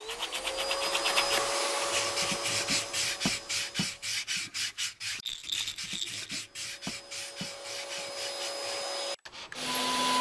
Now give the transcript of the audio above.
(no speech)